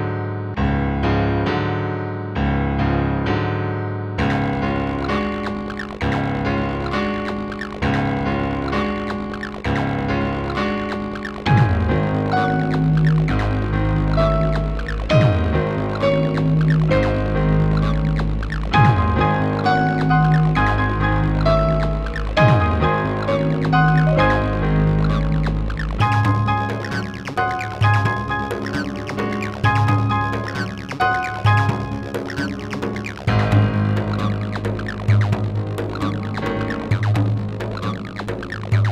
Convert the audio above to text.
(no speech)